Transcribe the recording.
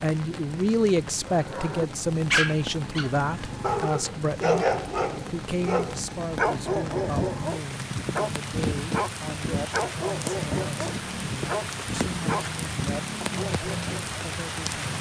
and you really expect to get some information through that, asked Breton, who came into Spark to speak about home the day on the